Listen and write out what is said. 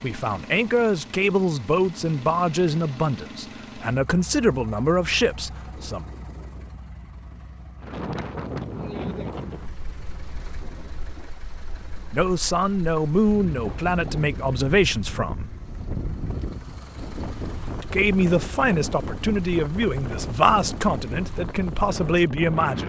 We found anchors, cables, boats, and barges in abundance, and a considerable number of ships, some... No sun, no moon, no planet to make observations from. It gave me the finest opportunity of viewing this vast continent that can possibly be imagined.